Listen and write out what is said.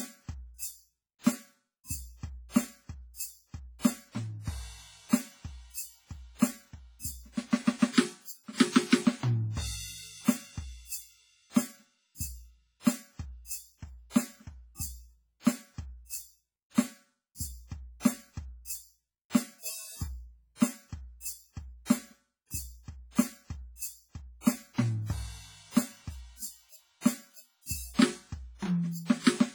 (no speech)